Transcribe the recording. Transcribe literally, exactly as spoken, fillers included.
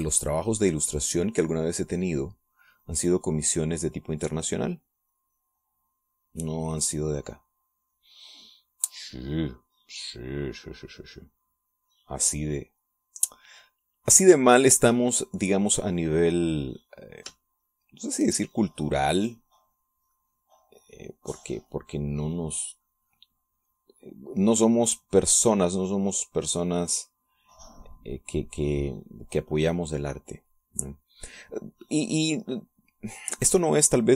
Los trabajos de ilustración que alguna vez he tenido han sido comisiones de tipo internacional. No han sido de acá. Sí, sí, sí, sí, sí, sí. Así de... Así de mal estamos, digamos, a nivel... Eh, no sé si decir cultural. Eh, porque, porque no nos... Eh, no somos personas, no somos personas... Eh, que, que, que apoyamos el arte, ¿no? Y, y esto no es tal vez